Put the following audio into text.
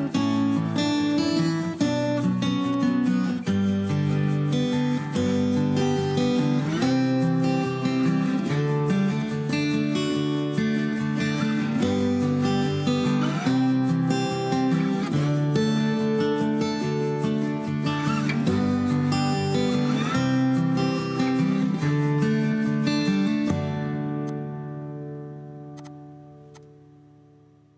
(no speech)